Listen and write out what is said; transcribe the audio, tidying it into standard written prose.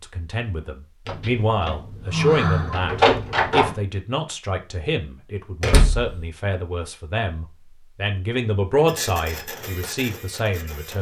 to contend with them, meanwhile assuring them that, if they did not strike to him, it would most certainly fare the worse for them. Then, giving them a broadside, he received the same in return.